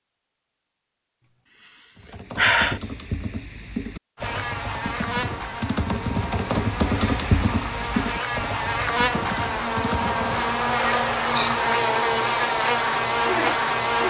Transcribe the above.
(no speech)